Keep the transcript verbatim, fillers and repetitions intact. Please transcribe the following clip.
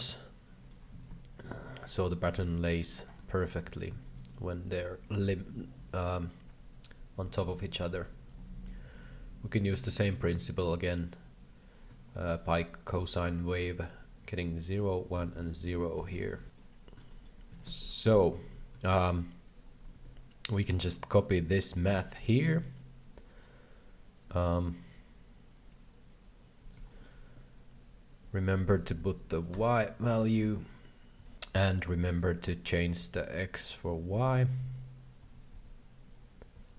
so the pattern lays perfectly when they're lim um, on top of each other. We can use the same principle again, uh, pi cosine wave, getting zero, one and zero here. So um, we can just copy this math here. Um, remember to put the y value and remember to change the x for y.